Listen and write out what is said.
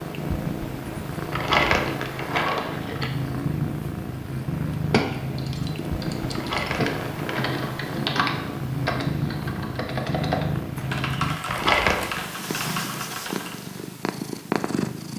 (no speech)